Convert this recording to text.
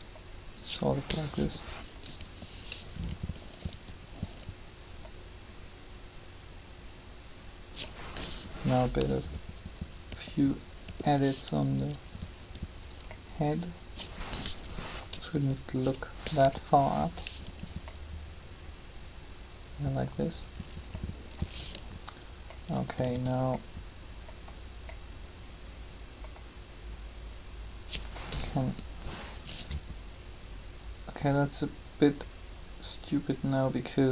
Solve it like this. Now a few edits on the head. Shouldn't look that far up. Yeah, like this. Okay, now okay, that's a bit stupid now because